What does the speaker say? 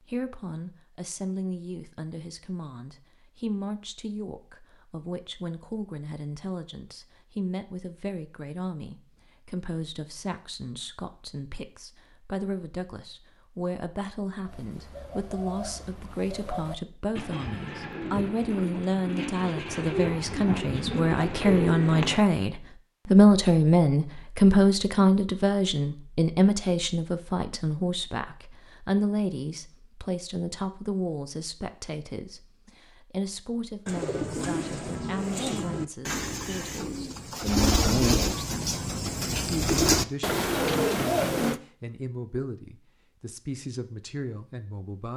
Hereupon, assembling the youth under his command, he marched to York, of which, when Colgrin had intelligence, he met with a very great army, composed of Saxons, Scots, and Picts, by the river Douglas, where a battle happened, with the loss of the greater part of both armies. I readily learn the dialects of the various countries where I carry on my trade. The military men composed a kind of diversion in imitation of a fight on horseback, and the ladies, placed on the top of the walls as spectators, in a sportive manner without of their ambush glances and quarters. In immobility, the species of material and mobile body.